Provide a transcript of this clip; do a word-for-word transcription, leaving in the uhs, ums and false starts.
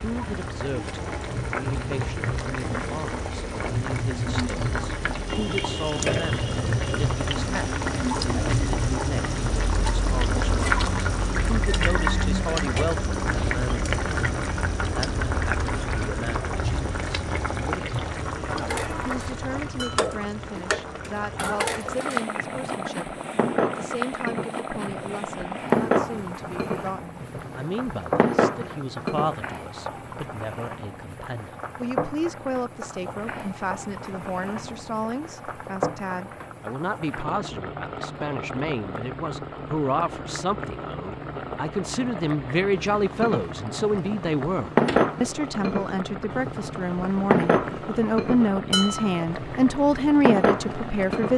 Who had observed communication between the arms beneath his estates? Who did solve them? Did with his hand, and did his neck, his father's wife? Who had noticed his hearty welcome to that man of the town? That man happened to be a man of genius. He was determined to make a grand finish that, while exhibiting his horsemanship, at the same time give the pony a lesson not soon to be forgotten. I mean by this that he was a father to us, but never a companion. Will you please coil up the stake rope and fasten it to the horn, Mister Stallings? Asked Tad. I will not be positive about the Spanish Main, but it was hurrah for something, though. I considered them very jolly fellows, and so indeed they were. Mister Temple entered the breakfast room one morning with an open note in his hand, and told Henrietta to prepare for visitors.